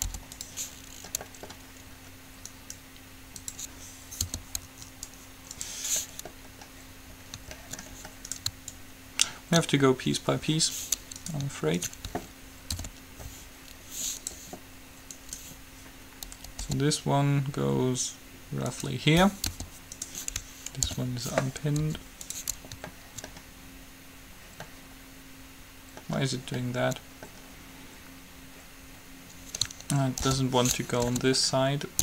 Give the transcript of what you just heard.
We have to go piece by piece, I'm afraid. So this one goes roughly here. This one is unpinned. Why is it doing that? It doesn't want to go on this side.